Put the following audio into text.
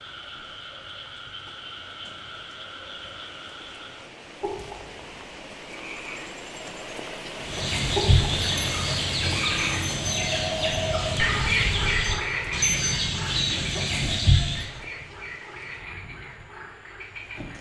(no speech)